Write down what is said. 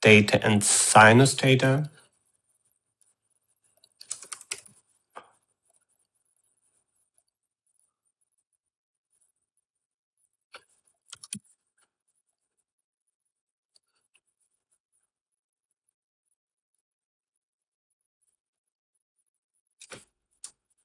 data and sinus data.